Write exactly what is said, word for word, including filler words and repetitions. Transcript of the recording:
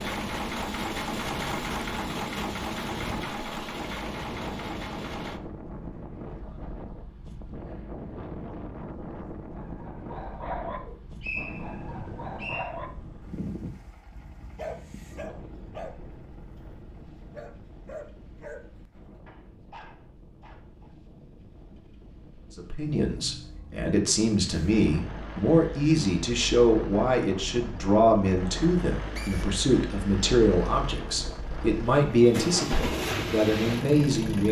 Opinions, and it seems to me more easy to show why it should draw men to them in the pursuit of material objects. It might be anticipated that an amazing